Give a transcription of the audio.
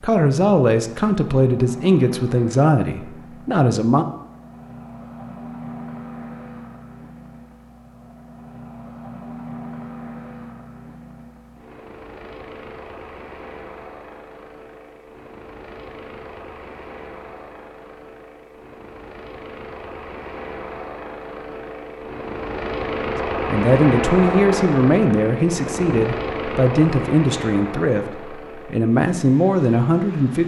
Carrizales contemplated his ingots with anxiety, not as a and that in the 20 years he remained there, he succeeded, by dint of industry and thrift, in amassing more than 150